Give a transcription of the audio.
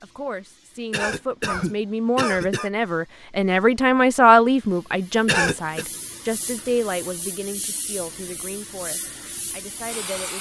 Of course, seeing those footprints made me more nervous than ever, and every time I saw a leaf move, I jumped inside. Just as daylight was beginning to steal through the green forest, I decided that it was